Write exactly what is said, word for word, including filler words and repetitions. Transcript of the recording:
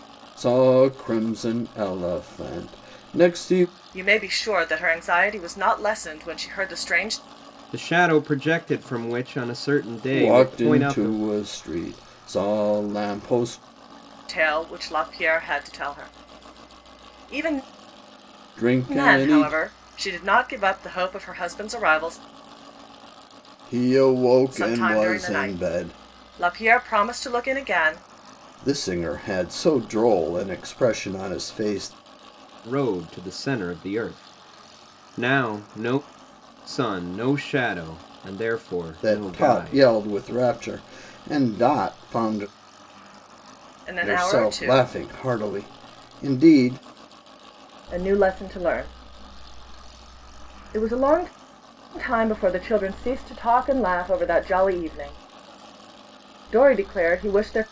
saw a crimson elephant. Next to you... You may be sure that her anxiety was not lessened when she heard the strange... The shadow projected from which on a certain day walked into a street, saw a lamppost... tale which Lapierre had to tell her. Even Drink then, however, she did not give up the hope of her husband's arrival. He awoke and was in bed. Lapierre promised to look in again. The singer had so droll an expression on his face. Rode to the center of the earth. Now, no sun, no shadow, and therefore that no Tot guide. Yelled with rapture, and Dot found in an herself hour or two, laughing heartily. Indeed, a new lesson to learn. It was a long time before the children ceased to talk and laugh over that jolly evening. Dory declared he wished their